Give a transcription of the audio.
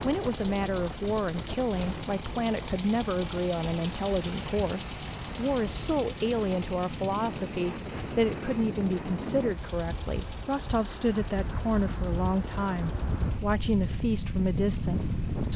When it was a matter of war and killing, my planet could never agree on an intelligent course. War is so alien to our philosophy that it couldn't even be considered correctly." Rostov stood at that corner for a long time, watching the feast from a distance.